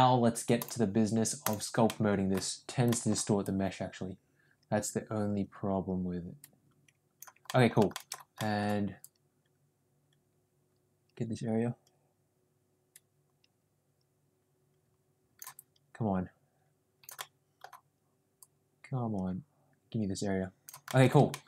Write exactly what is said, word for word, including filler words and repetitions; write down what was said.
Now let's get to the business of sculpt moding. This tends to distort the mesh actually. That's the only problem with it. Okay, cool. And get this area. Come on. Come on. Give me this area. Okay, cool.